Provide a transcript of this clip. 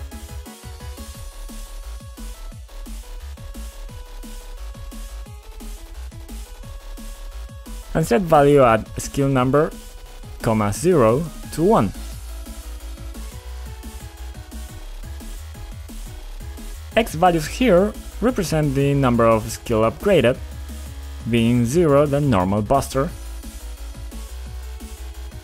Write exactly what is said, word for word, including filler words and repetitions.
And set value at skill number, comma zero to one. X values here represent the number of skill upgraded, being zero the normal buster,